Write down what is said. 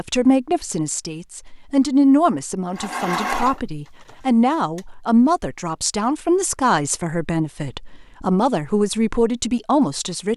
left her magnificent estates and an enormous amount of funded property, and now a mother drops down from the skies for her benefit, a mother who is reported to be almost as rich